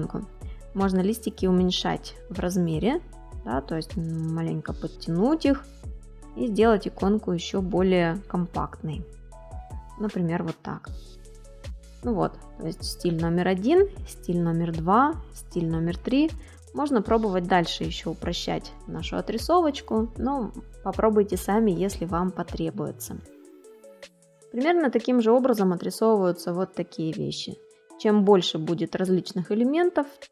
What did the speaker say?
Можно листики уменьшать в размере, да, то есть маленько подтянуть их и сделать иконку еще более компактной. Например, вот так. Ну вот, то есть стиль номер 1, стиль номер 2, стиль номер 3. Можно пробовать дальше еще упрощать нашу отрисовочку, но попробуйте сами, если вам потребуется. Примерно таким же образом отрисовываются вот такие вещи. Чем больше будет различных элементов,